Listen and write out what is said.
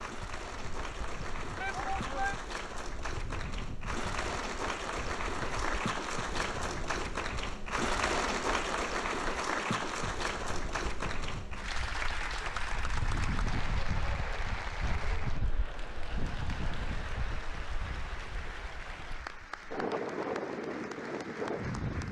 (no speech)